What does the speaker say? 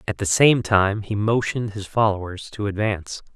At the same time, he motioned his followers to advance.